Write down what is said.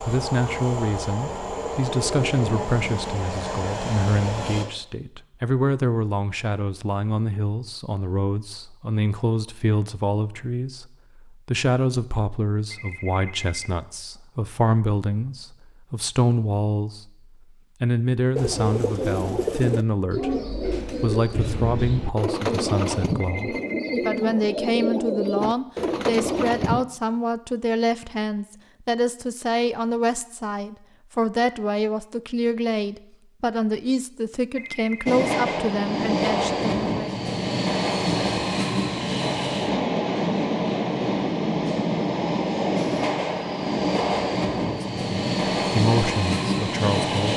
For this natural reason, these discussions were precious to Mrs. Gold in her engaged state. Everywhere there were long shadows lying on the hills, on the roads, on the enclosed fields of olive trees, the shadows of poplars, of wide chestnuts, of farm buildings, of stone walls, and in midair the sound of a bell, thin and alert, was like the throbbing pulse of the sunset glow. But when they came into the lawn, they spread out somewhat to their left hands, that is to say, on the west side, for that way was the clear glade, but on the east the thicket came close up to them and edged them away. Emotions of Charles Gold.